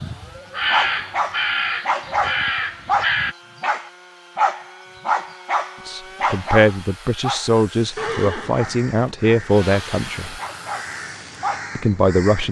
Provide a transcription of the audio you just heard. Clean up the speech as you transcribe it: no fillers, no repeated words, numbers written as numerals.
compared with the British soldiers who are fighting out here for their country, taken by the Russian